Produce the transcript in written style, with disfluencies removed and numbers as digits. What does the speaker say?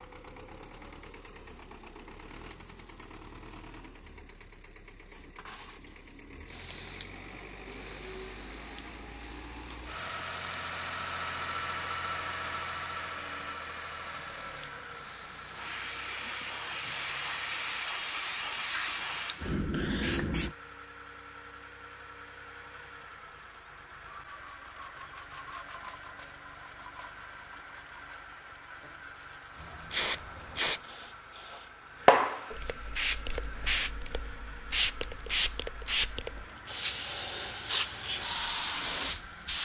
(no speech)